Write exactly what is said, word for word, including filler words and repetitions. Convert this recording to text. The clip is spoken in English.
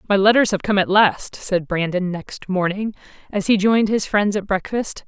"My letters have come at last," said Brandon next morning, as he joined his friends at breakfast.